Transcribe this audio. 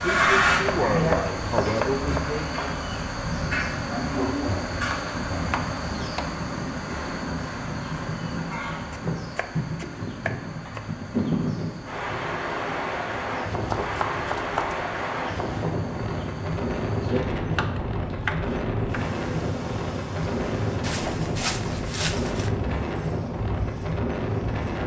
This is the world. However we take it.